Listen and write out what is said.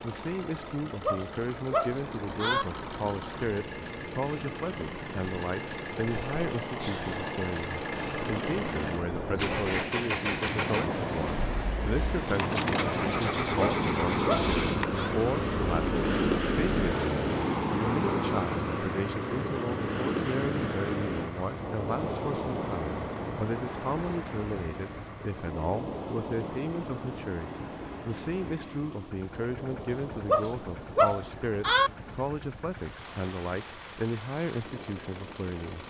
The same is true of the encouragement given to the girls of College Spirit, College of Weapons, Candlelight, and in higher institutions of learning. In cases where the predatory activity is a collective one, this propensity is frequently called responsibility, or, in Latin, patriotism. The little child at predaceous interval will ordinarily barely know what and lasts for some time, but it is commonly terminated, if at all, with the attainment of maturity. The same is true of the encouragement given to the growth of College Spirit, College Athletics, Candlelight, and in higher institutions of learning.